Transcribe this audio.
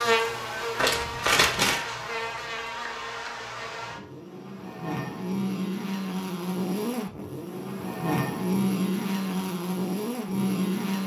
(no speech)